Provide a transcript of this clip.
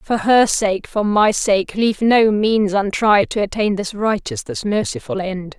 For her sake, for my sake, leave no means untried to attain this righteous, this merciful end.